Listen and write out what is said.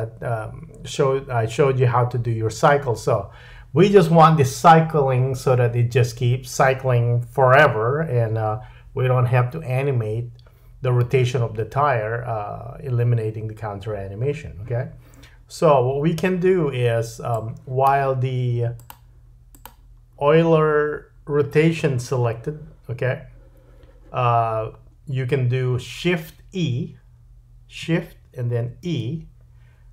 I showed you how to do your cycle. So we just want this cycling so that it just keeps cycling forever, and we don't have to animate the rotation of the tire, eliminating the counter animation. Okay, so what we can do is while the Euler rotation selected, okay, you can do Shift E, Shift and then E,